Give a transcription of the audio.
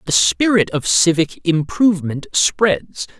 the spirit of civic improvement spreads.